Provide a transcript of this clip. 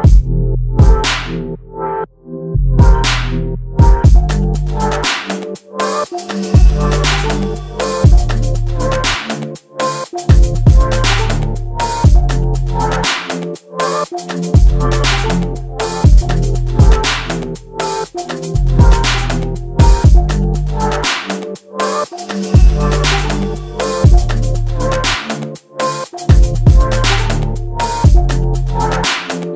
(no speech)